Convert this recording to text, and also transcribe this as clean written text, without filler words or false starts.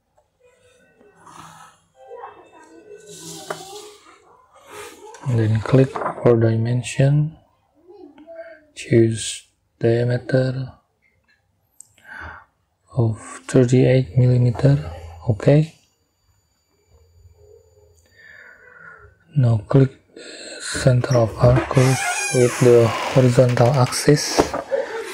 And then click for dimension, choose diameter of 38 mm. Okay. Now click the center of arc with the horizontal axis